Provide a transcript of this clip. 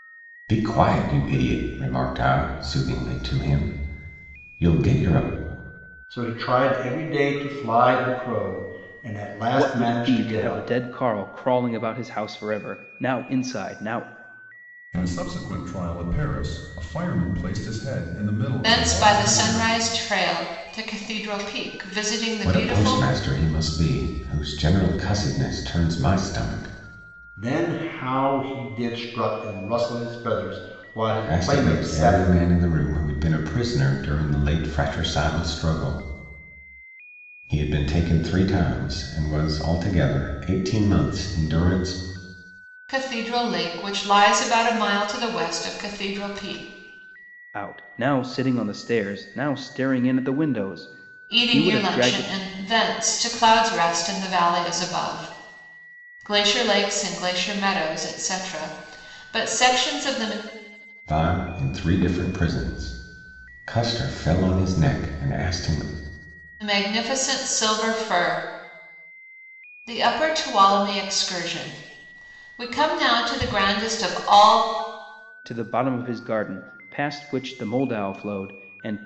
"Be quiet, you idiot," remarked I, soothingly to him. "You'll get your—" So he tried every day to fly and crow, and at last managed to get up. Dead Carl crawling about his house forever, now inside, now... In a subsequent trial at Paris, a fireman placed his head in the middle. Thence by the Sunrise Trail to Cathedral Peak, visiting the beautiful... What a postmaster he must be, whose general cussedness turns my stomach. Then how he did strut and rustle his feathers while his playmates sat... every man in the room who had been a prisoner during the late fratricidal struggle. He had been taken 3 times, and was altogether 18 months in durance. Cathedral Lake, which lies about a mile to the west of Cathedral Peak. Out, now sitting on the stairs, now staring in at the windows. Eating your luncheon, and thence to Cloud's Rest in the valley as above. Glacier Lakes and Glacier Meadows, etc. But sections of the... 5 in 3 different prisons. Custer fell on his neck and asked him... The magnificent Silver Fir. The Upper Tuolumne Excursion. We come now to the grandest of all... To the bottom of his garden, past which the Moldau flowed, and